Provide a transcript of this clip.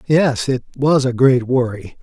Yes, it was a great worry.